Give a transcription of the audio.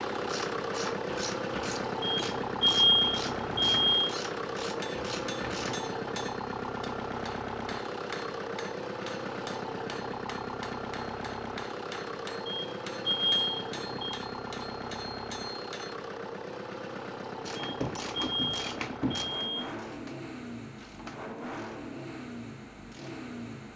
(no speech)